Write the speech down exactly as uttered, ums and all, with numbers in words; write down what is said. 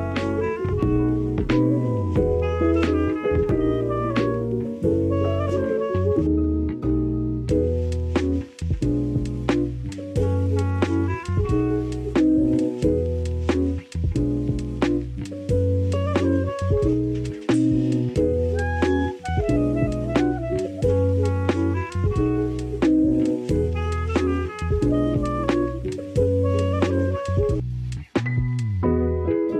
(no speech)